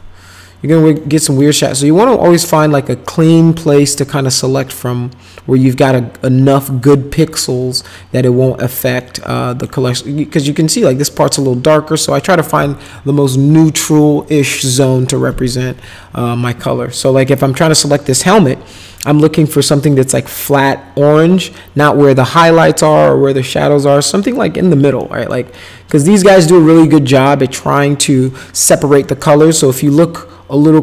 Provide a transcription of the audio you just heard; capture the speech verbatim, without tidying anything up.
You're going to get some weird shots. So you want to always find like a clean place to kind of select from, where you've got a, enough good pixels that it won't affect uh, the collection. Because you can see like this part's a little darker, so I try to find the most neutral-ish zone to represent uh, my color. So like if I'm trying to select this helmet, I'm looking for something that's like flat orange, not where the highlights are or where the shadows are, something like in the middle, right? Like, because these guys do a really good job at trying to separate the colors. So if you look a little